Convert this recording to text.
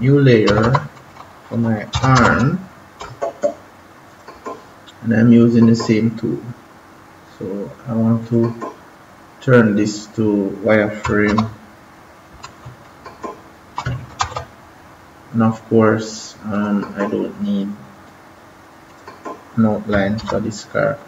new layer for my arm, and I'm using the same tool. So I want to turn this to wireframe, and of course I don't need an outline for this character.